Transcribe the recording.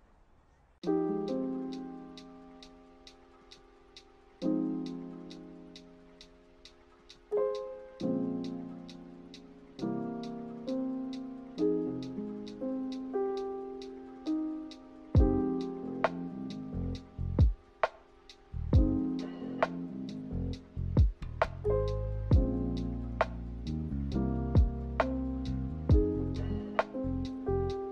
(no speech)